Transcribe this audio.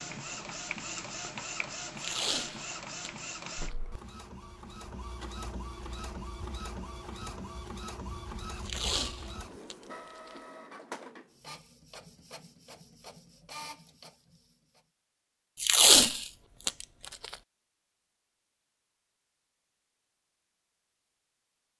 (no speech)